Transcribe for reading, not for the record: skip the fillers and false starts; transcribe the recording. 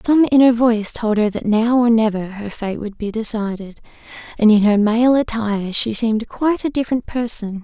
Some inner voice told her that now or never her fate would be decided, and in her male attire she seemed quite a different person